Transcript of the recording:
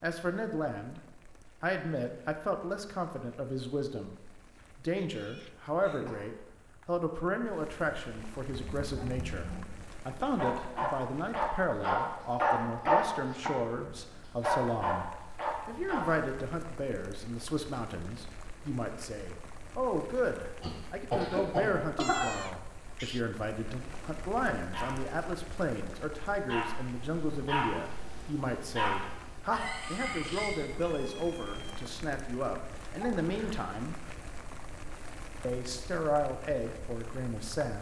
As for Ned Land, I admit I felt less confident of his wisdom. Danger, however great, held a perennial attraction for his aggressive nature. I found it by the ninth parallel off the northwestern shores of Ceylon. If you're invited to hunt bears in the Swiss mountains, you might say, "Oh, good, I get to go bear hunting tomorrow." If you're invited to hunt lions on the Atlas Plains or tigers in the jungles of India, you might say, "Ha, they have to roll their bellies over to snap you up, and in the meantime, a sterile egg or a grain of sand